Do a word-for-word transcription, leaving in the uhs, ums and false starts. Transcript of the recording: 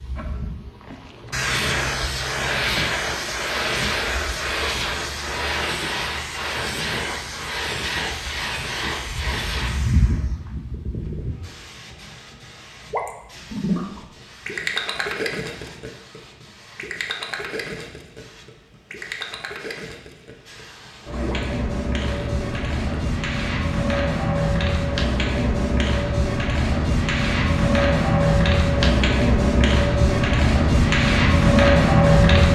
(no speech)